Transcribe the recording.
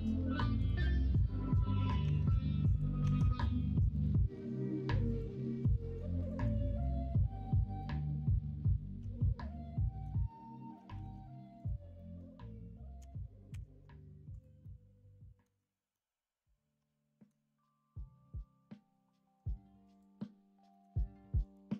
(no speech)